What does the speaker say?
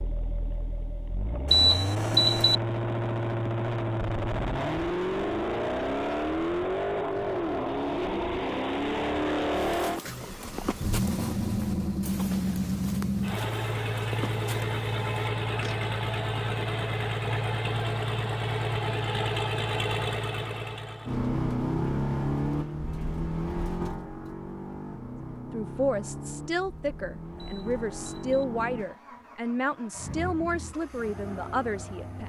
Forests still thicker, and rivers still wider, and mountains still more slippery than the others he had passed.